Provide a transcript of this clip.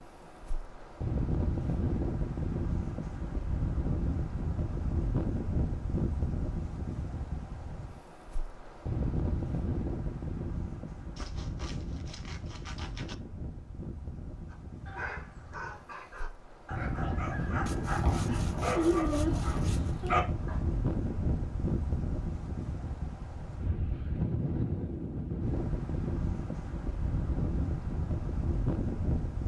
(no speech)